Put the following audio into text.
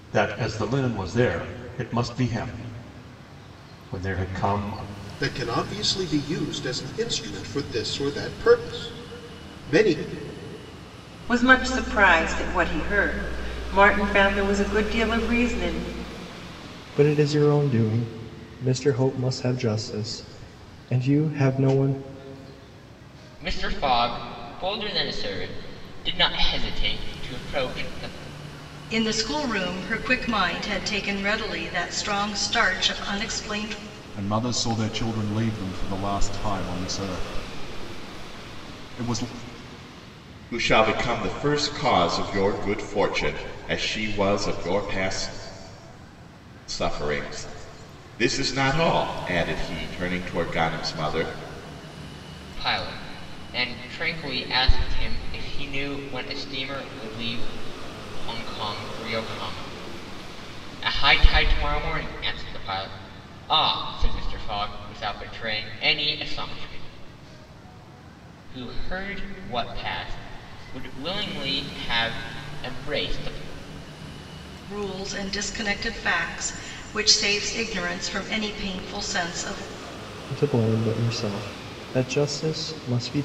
that as the linen was there, it must be hemp. When there had come that can obviously be used as an instrument for this or that purpose. Many was much surprised at what he heard. Martin found there was a good deal of reasoning. But it is your own doing. Mr. Hope must have justice, and you have no one. Mr. Fogg, bolder than a servant, did not hesitate to approach them. In the schoolroom, her quick mind had taken readily that strong starch of unexplained. And mothers saw their children leave them for the last time on this earth. It was who shall become the first cause of your good fortune, as she was of your past sufferings. This is not all, added he, turning toward Ganem's mother. Pilot, and tranquilly asked him if he knew when a steamer would leave Hong Kong for Yokohama. At high tide tomorrow morning, answered the pilot. Ah, said Mr. Fogg, without betraying any assumption, who heard what passed, would willingly have embraced the rules and disconnected facts, which saves ignorance from any painful sense of to blame but yourself, that justice must be